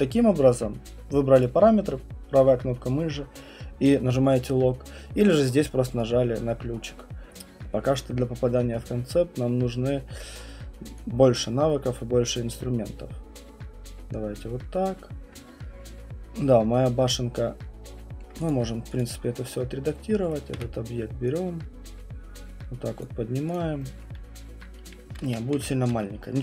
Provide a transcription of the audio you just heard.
Таким образом, выбрали параметры, правая кнопка мыши и нажимаете лог, или же здесь просто нажали на ключик. Пока что для попадания в концепт нам нужны больше навыков и больше инструментов. Давайте вот так. Да, моя башенка. Мы можем, в принципе, это все отредактировать. Этот объект берем. Вот так вот поднимаем. Не, будет сильно маленькая.